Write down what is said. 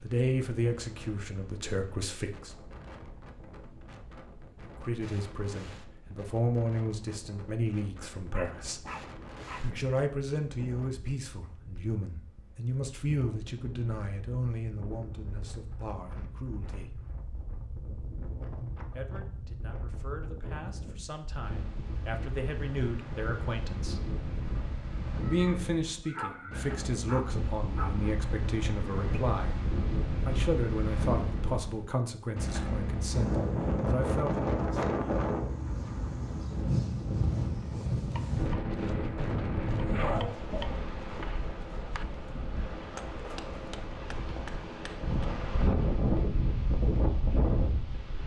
The day for the execution of the Turk was fixed. He quitted his prison, and before morning was distant many leagues from Paris. The picture I present to you is peaceful and human, and you must feel that you could deny it only in the wantonness of power and cruelty. Edward did not refer to the past for some time after they had renewed their acquaintance. Being finished speaking, he fixed his looks upon me in the expectation of a reply. I shuddered when I thought of the possible consequences of my consent, but I felt it was.